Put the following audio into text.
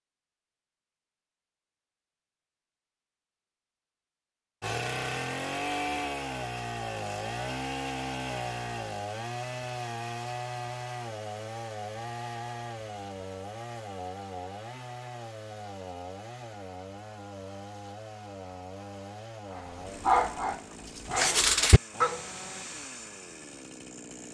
(no speech)